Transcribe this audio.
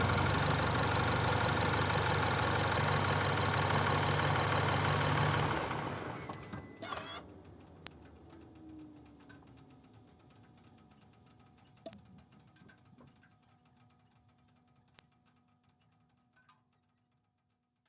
(no speech)